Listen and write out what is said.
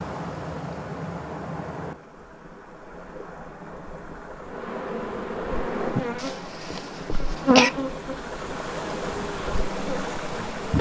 (no speech)